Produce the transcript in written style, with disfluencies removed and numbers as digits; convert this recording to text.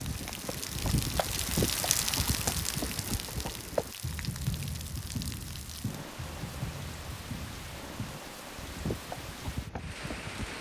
(no speech)